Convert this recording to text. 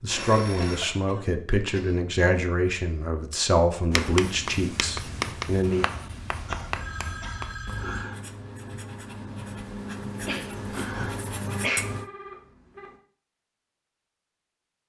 The struggle in the smoke had pictured an exaggeration of itself on the bleached cheeks and in the